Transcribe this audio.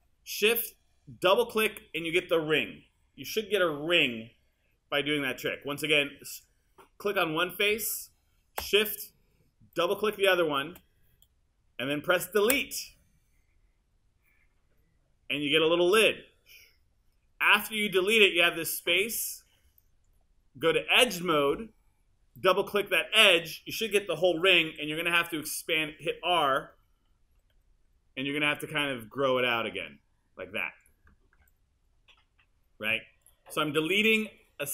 Shift, double click, and you get the ring. You should get a ring by doing that trick. Once again, click on one face, shift, double click the other one, and then press delete. And you get a little lid. After you delete it, you have this space. Go to edge mode, double click that edge, you should get the whole ring, and you're gonna have to expand, hit R, and you're gonna have to kind of grow it out again, like that. Right? So I'm deleting